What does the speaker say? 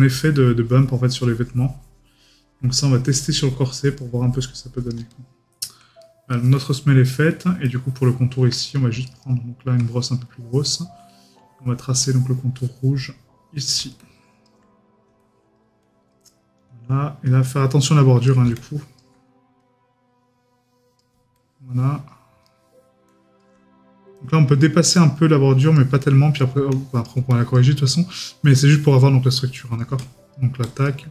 effet de bump en fait sur les vêtements. Donc ça on va tester sur le corset pour voir un peu ce que ça peut donner. Alors, notre semelle est faite et du coup pour le contour ici on va juste prendre donc là une brosse un peu plus grosse. On va tracer donc le contour rouge ici. Voilà, et là faire attention à la bordure hein, du coup. Voilà. Donc là on peut dépasser un peu la bordure mais pas tellement, puis après on va la corriger de toute façon. Mais c'est juste pour avoir donc la structure, hein, d'accord. Donc là tac,